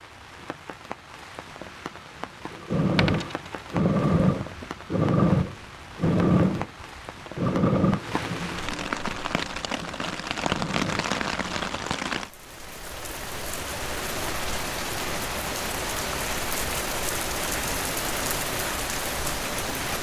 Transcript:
(no speech)